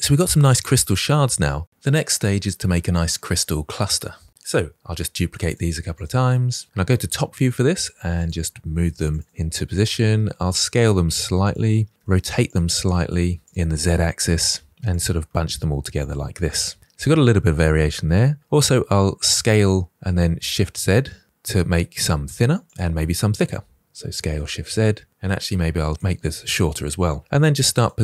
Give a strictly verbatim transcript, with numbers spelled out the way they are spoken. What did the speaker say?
So we've got some nice crystal shards now. The next stage is to make a nice crystal cluster. So I'll just duplicate these a couple of times and I'll go to top view for this and just move them into position. I'll scale them slightly, rotate them slightly in the Z axis and sort of bunch them all together like this. So we've got a little bit of variation there. Also, I'll scale and then Shift Z to make some thinner and maybe some thicker. So scale Shift Z, and actually maybe I'll make this shorter as well. And then just start